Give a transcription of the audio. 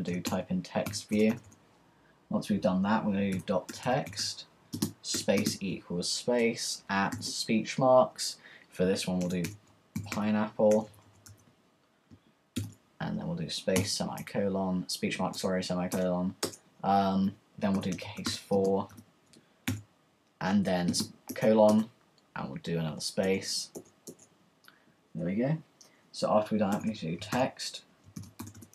type in text view. Once we've done that, we're going to do .text space equals space at speech marks. For this one, we'll do pineapple, and then we'll do space semicolon, speech mark, sorry, semicolon. Then we'll do case 4, and then colon, and we'll do another space. There we go. So after we've done that, we need to do text